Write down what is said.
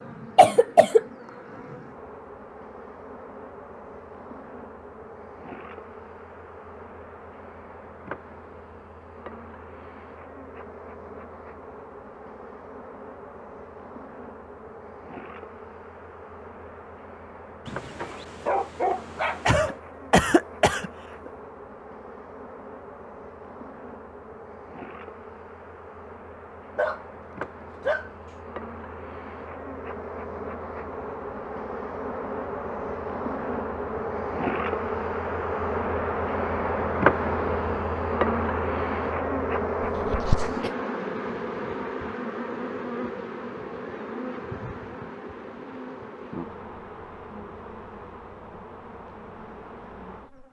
(no speech)